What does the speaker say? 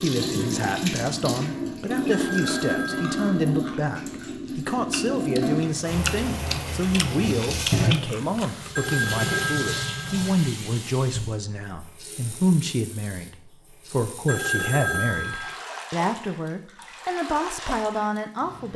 He lifted his hat and passed on, but after a few steps, he turned and looked back. He caught Sylvia doing the same thing, so he wheeled and came on, looking mighty foolish. He wondered where Joyce was now, and whom she had married. For of course she had married. Afterward, and the boss piled on an awful